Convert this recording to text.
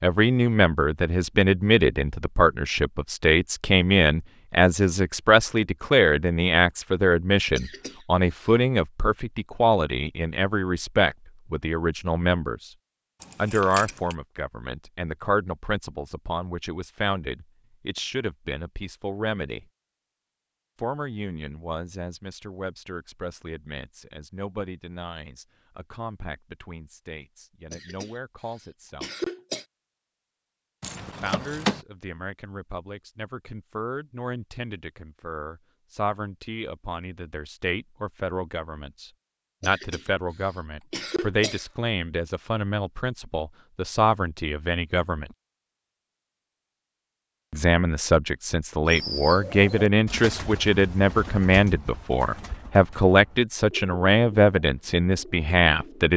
Every new member that has been admitted into the partnership of states came in, as is expressly declared in the acts for their admission, on a footing of perfect equality in every respect with the original members. Under our form of government and the cardinal principles upon which it was founded, it should have been a peaceful remedy. Former union was, as Mr. Webster expressly admits, as nobody denies, a compact between states, yet it nowhere calls itself. The founders of the American republics never conferred nor intended to confer sovereignty upon either their state or federal governments. Not to the federal government, for they disclaimed as a fundamental principle the sovereignty of any government. Examine the subject since the late war gave it an interest which it had never commanded before, have collected such an array of evidence in this behalf that